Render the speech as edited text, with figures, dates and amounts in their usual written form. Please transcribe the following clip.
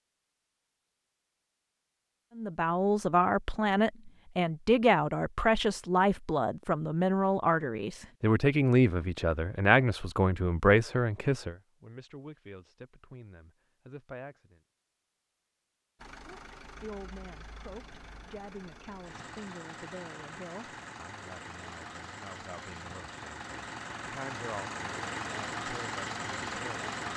In the bowels of our planet and dig out our precious lifeblood from the mineral arteries. They were taking leave of each other, and Agnes was going to embrace her and kiss her, when Mr. Wickfield stepped between them, as if by accident. The old man croaked, jabbing a calloused finger at the burial hill. I'm laughing now, about being roasted. Times are all